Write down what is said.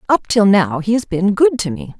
Up till now, he has been good to me.